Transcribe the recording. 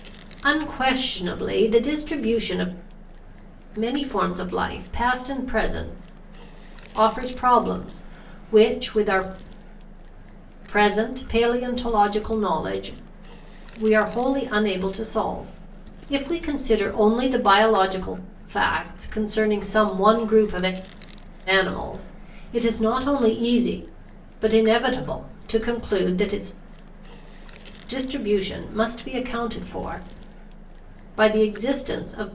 Unquestionably the distribution of many forms of life, past and present, offers problems which, with our present paleontological knowledge, we are wholly unable to solve. If we consider only the biological facts concerning some one group of animals, it is not only easy, but inevitable, to conclude that its distribution must be accounted for by the existence of